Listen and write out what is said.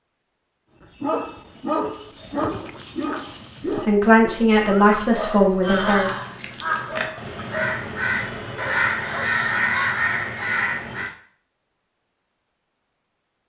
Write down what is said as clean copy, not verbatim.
and glancing at the lifeless form with a very